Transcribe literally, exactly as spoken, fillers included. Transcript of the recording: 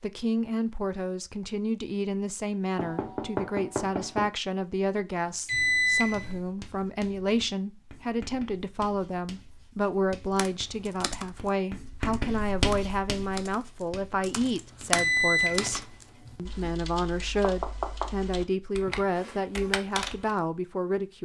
The king and Porthos continued to eat in the same manner, to the great satisfaction of the other guests, some of whom, from emulation, had attempted to follow them, but were obliged to give up halfway. "How can I avoid having my mouth full if I eat?" said Porthos. "Man of honor should, and I deeply regret that you may have to bow before ridicule."